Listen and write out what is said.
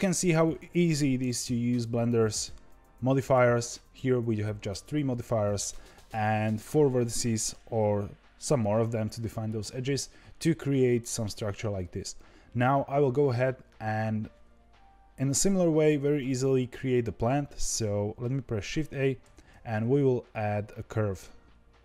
can see how easy it is to use Blender's modifiers. Here we have just 3 modifiers and 4 vertices or some more of them to define those edges to create some structure like this. Now I will go ahead and in a similar way very easily create the plant. So let me press Shift A and we will add a curve.